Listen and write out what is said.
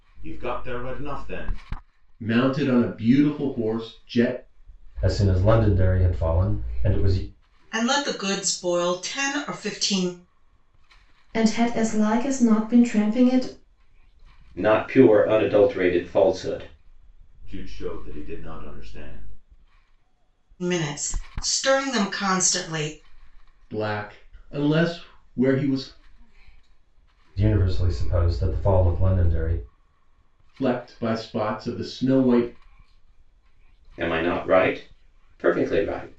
You've got there right enough then. Mounted on a beautiful horse, Jet. As soon as Londonderry had fallen, and it was... And let the goods boil 10 or 15... And had as like as not been tramping it... Not pure, unadulterated falsehood. Jude showed that he did not understand. Minutes, stirring them constantly. Black, unless where he was... Universally supposed that the fall of Londonderry... Flecked by spots of the snow-white... Am I not right? Perfectly right.